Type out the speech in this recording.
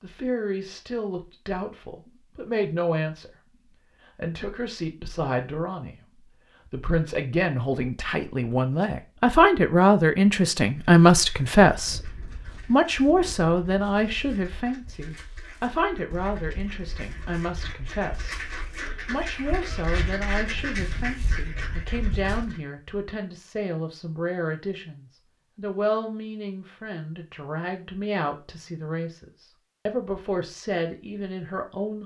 The fairy still looked doubtful, but made no answer, and took her seat beside Dorani, the prince again holding tightly one leg. "I find it rather interesting, I must confess. Much more so than I should have fancied. Much more so than I should have fancied. I came down here to attend a sale of some rare editions, and a well-meaning friend dragged me out to see the races. Never before said, even in her own